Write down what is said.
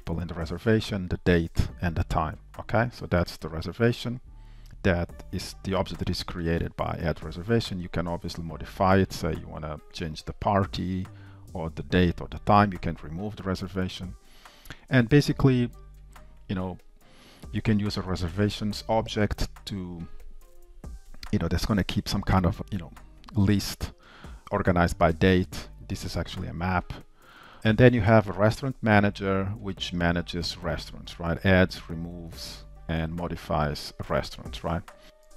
pull in the reservation, the date, and the time. Okay, so that's the reservation. That is the object that is created by add reservation. You can obviously modify it. Say you want to change the party or the date or the time. You can remove the reservation. And basically, you know, you can use a reservations object to, you know, that's going to keep some kind of, you know, list organized by date. This is actually a map. And then you have a restaurant manager, which manages restaurants, right? Adds, removes, and modifies restaurants, right?